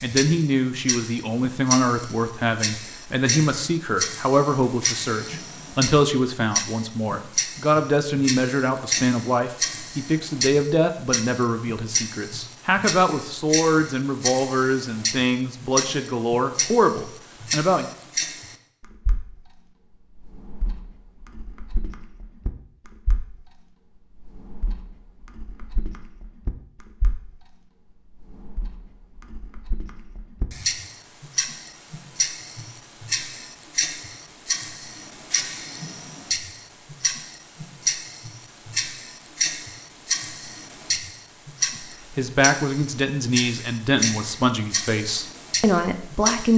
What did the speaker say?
and then he knew she was the only thing on Earth worth having, and that he must seek her, however hopeless the search, until she was found once more. God of Destiny measured out the span of life. He fixed the day of death, but never revealed his secrets. Hack about with swords and revolvers and things, bloodshed galore, horrible. And about his back was against Denton's knees, and Denton was sponging his face. On it, black and